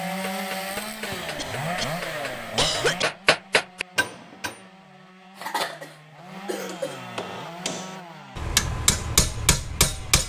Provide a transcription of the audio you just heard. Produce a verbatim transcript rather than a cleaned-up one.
(no speech)